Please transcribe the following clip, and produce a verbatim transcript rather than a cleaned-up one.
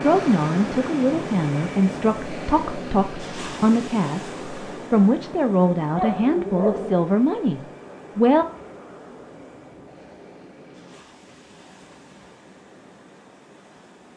Grognon took a little hammer and struck tock tock on the cask, from which there rolled out a handful of silver money. Well,